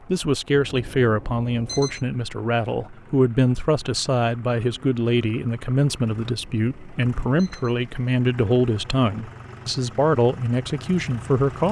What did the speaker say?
This was scarcely fair upon the unfortunate Mr. Rattle, who had been thrust aside by his good lady in the commencement of the dispute, and peremptorily commanded to hold his tongue. Mrs. Bartle in execution for her cause.